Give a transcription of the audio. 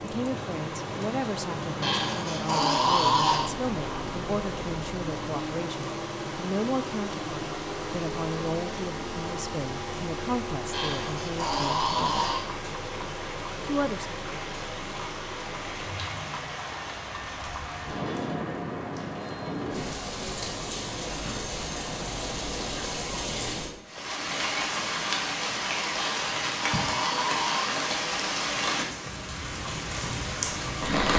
King of France, whatever sacrifices he had already made and still make in order to ensure their cooperation, had no more counterpart than upon the loyalty of the King of Spain and the conquest they were intended to make together. 2 others.